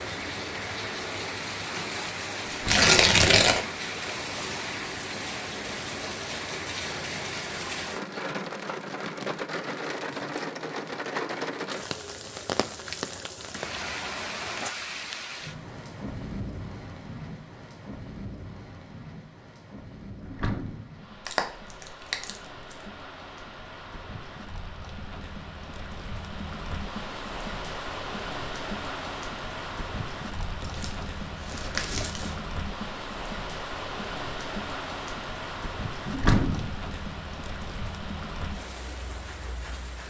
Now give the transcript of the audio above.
(no speech)